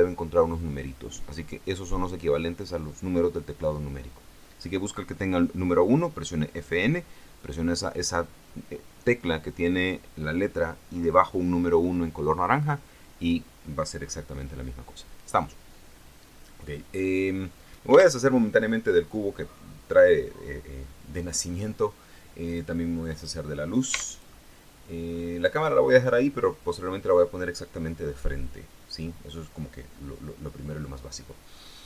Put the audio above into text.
debe encontrar unos numeritos. Así que esos son los equivalentes a los números del teclado numérico. Así que busca el que tenga el número 1, presione FN, presione esa tecla que tiene la letra y debajo un número 1 en color naranja y va a ser exactamente la misma cosa. Estamos. Okay. Me voy a deshacer momentáneamente del cubo que trae de nacimiento. También me voy a deshacer de la luz. La cámara la voy a dejar ahí, pero posteriormente la voy a poner exactamente de frente, ¿sí? Eso es como que lo primero y lo más básico.